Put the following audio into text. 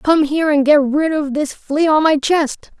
Come here and get rid of this flea on my chest.